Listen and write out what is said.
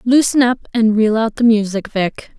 Loosen up and reel out the music, Vic.